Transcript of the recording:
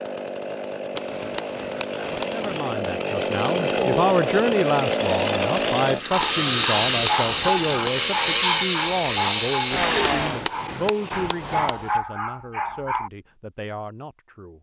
Never mind that just now. If our journey lasts long enough, I trust in you, God, I shall show your worship that you do wrong in going with those who regard it as a matter of certainty that they are not true.